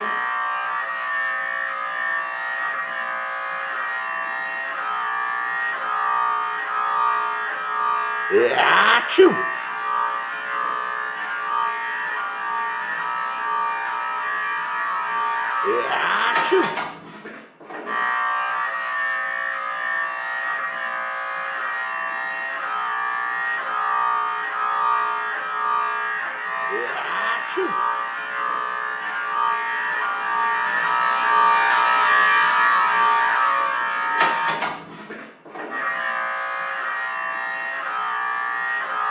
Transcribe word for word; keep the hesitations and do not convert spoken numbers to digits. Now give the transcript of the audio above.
Yeah, achoo. Yeah, achoo.